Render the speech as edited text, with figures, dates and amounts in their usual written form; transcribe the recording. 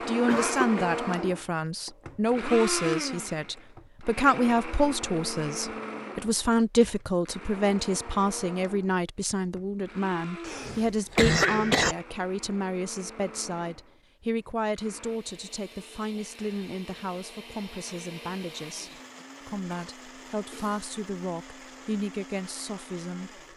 Do you understand that, my dear Franz? No horses, he said. But can't we have post horses? It was found difficult to prevent his passing every night beside the wounded man. He had his big armchair carried to Marius's bedside. He required his daughter to take the finest linen in the house for compresses and bandages. Comrade held fast to the rock, leaning against sophism,